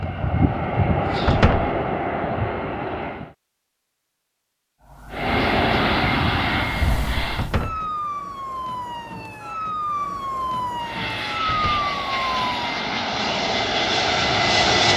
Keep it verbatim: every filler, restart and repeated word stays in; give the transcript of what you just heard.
(no speech)